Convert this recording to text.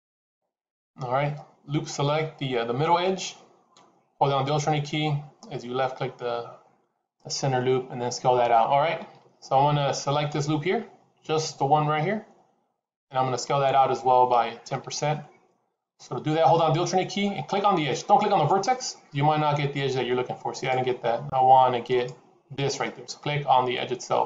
All right, loop select the middle edge, hold down the alternate key as you left click the center loop, and then scale that out. All right, so I want to select this loop here, just the one right here, and I'm going to scale that out as well by 10%. So to do that, hold down the alternate key and click on the edge. Don't click on the vertex. You might not get the edge that you're looking for. See, I didn't get that. I want to get this right there. So click on the edge itself.